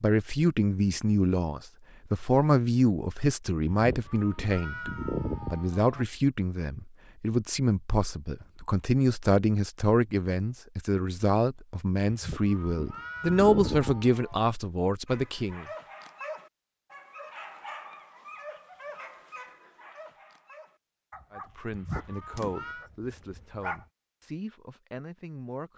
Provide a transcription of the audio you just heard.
By refuting these new laws, the former view of history might have been retained, but without refuting them, it would seem impossible to continue studying historic events as the result of man's free will. The nobles were forgiven afterwards by the king. The prince in a cold, listless tone. Conceive of anything more